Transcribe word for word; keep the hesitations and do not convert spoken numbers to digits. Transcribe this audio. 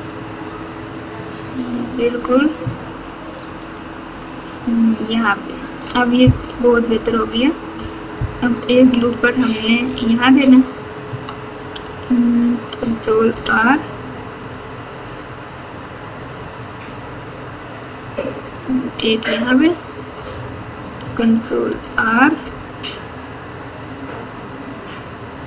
बिल्कुल यहाँ पे। अब ये बहुत बेहतर हो गया। अब एक लूप पर हमने यहाँ देना कंट्रोल आर, एक यहाँ पे कंट्रोल आर,